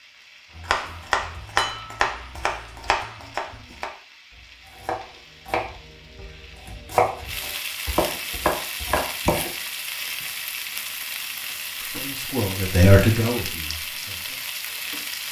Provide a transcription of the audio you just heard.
Squirrels are there to go with you.